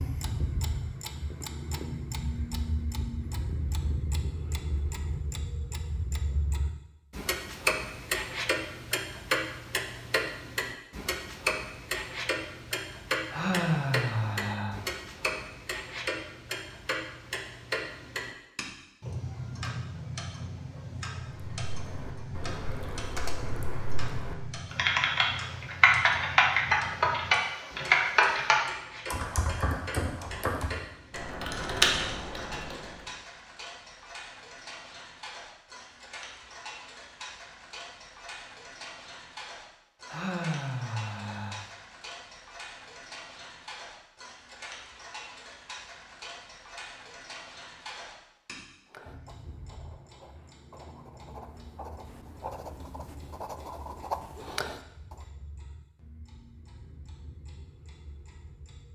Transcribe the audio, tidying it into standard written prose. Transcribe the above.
(no speech)